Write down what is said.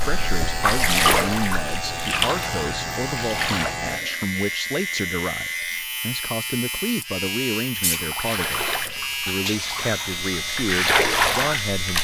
pressure is hardened by marine meds, the arkose, or the volcanic ash from which slates are derived, and has caused them to cleave by the rearrangement of their particles. The released captive reappeared. John had him